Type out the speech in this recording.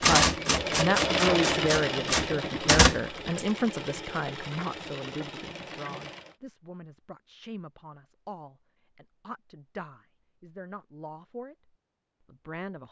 But, in that early severity of the Puritan character, an inference of this kind could not so indubitably be drawn. "This woman has brought shame upon us all, and ought to die. Is there not law for it?" The brand of a